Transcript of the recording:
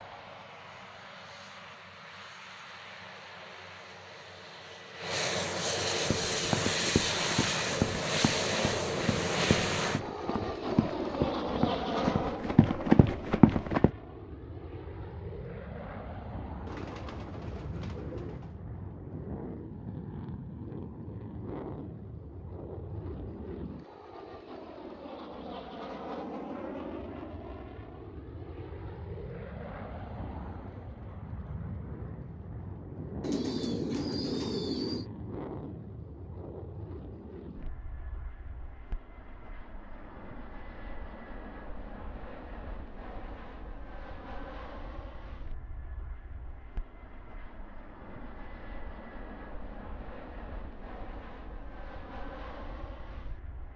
(no speech)